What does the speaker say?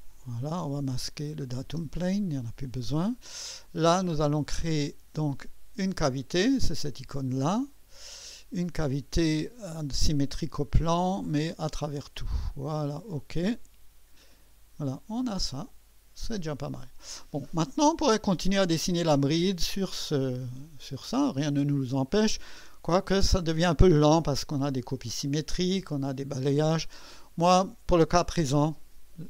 Voilà, on va masquer le datum plain, il n'y en a plus besoin. Là, nous allons créer donc une cavité, c'est cette icône-là. Une cavité symétrique au plan, mais à travers tout. Voilà, OK. Voilà, on a ça. C'est déjà pas mal. Bon, maintenant, on pourrait continuer à dessiner la bride sur ça. Rien ne nous empêche. Quoique, ça devient un peu lent parce qu'on a des copies symétriques, on a des balayages. Moi, pour le cas présent,